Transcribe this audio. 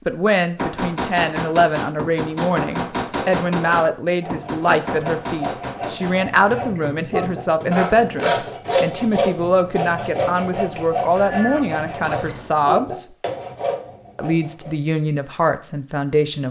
But when, between 10 and 11 on a rainy morning, Edwin Mallett laid his life at her feet, she ran out of the room and hid herself in her bedroom, and Timothy below could not get on with his work all that morning on account of her sobs. That leads to the union of hearts and foundation of